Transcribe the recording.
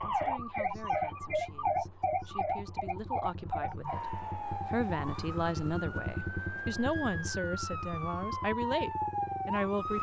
Considering how very handsome she is, she appears to be little occupied with it. Her vanity lies another way. "There's no one, sir," said Danglars. "I relate, and I will repeat